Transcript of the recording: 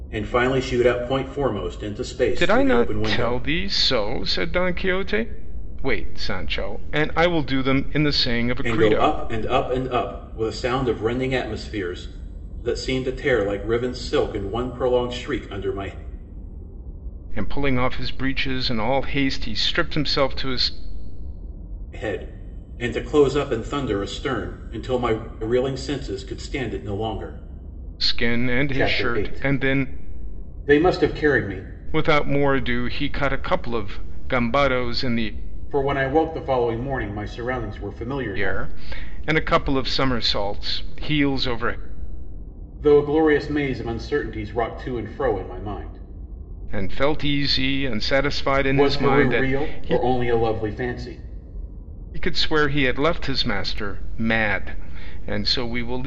and finally shoot out point foremost into space. Did I not tell thee so? Said Don Quixote. Wait, Sancho, and I will do them in the saying of a credo. And go up and up and up, with a sound of rending atmospheres that seemed to tear like riven silk in one prolonged shriek under my... And pulling off his breeches in all haste, he stripped himself to his head, and to close up and thunder astern, until my reeling senses could stand it no longer. Skin and his shirt, 8. And then... They must have carried me. Without more ado, he cut a couple of gambados in the... For when I woke the following morning, my surroundings were familiar enough. And a couple of somersaults, heels over... Though a glorious maze of uncertainties rocked to and fro in my mind. And felt easy and satisfied in his mind that... Was real, or only a lovely fancy? He could swear he had left his master mad, and so we will